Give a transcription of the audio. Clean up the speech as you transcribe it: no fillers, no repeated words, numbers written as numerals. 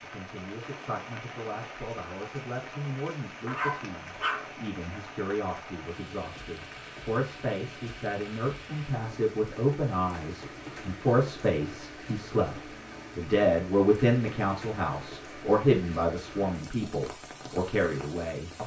continuous excitement of the last 12 hours had left him inordinately fatigued. Even his curiosity was exhausted. For a space he sat inert and passive with open eyes, and for a space he slept. The dead were within the council house, or hidden by the swarming people, or carried away.